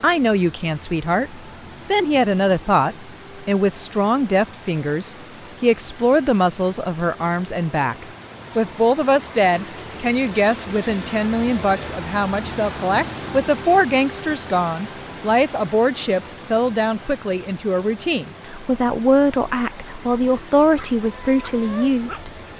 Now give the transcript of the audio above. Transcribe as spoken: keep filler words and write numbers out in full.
"I know you can, sweetheart." Then he had another thought, and with strong, deft fingers he explored the muscles of her arms and back. "With both of us dead, can you guess within ten million bucks of how much they'll collect?" With the four gangsters gone, life aboard ship settled down quickly into a routine. Without word or act, while the authority was brutally used,